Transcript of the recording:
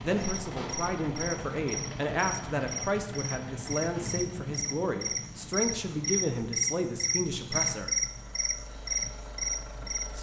Then Percival cried in prayer for aid, and asked that if Christ would have this land saved for his glory, strength should be given him to slay this fiendish oppressor.